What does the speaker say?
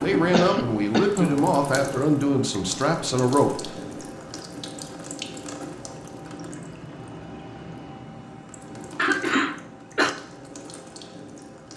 They ran up and we lifted him off after undoing some straps and a rope.